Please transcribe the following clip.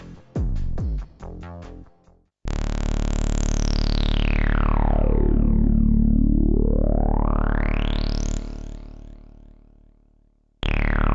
(no speech)